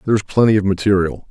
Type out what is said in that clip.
There's plenty of material.